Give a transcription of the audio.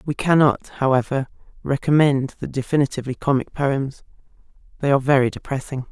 We cannot, however, recommend the definitively comic poems. They are very depressing.